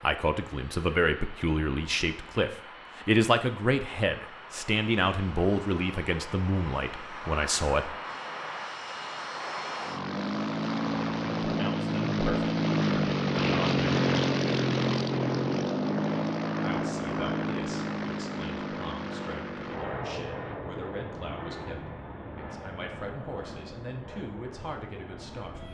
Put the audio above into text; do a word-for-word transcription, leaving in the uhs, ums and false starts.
I caught a glimpse of a very peculiarly shaped cliff. It is like a great head, standing out in bold relief against the moonlight when I saw it. I'll see about this, exclaimed Tom, striding to the large shed where the Red Cloud was kept. I might frighten horses, and then, too, it's hard to get a good start.